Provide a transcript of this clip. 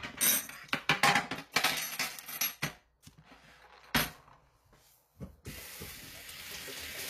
(no speech)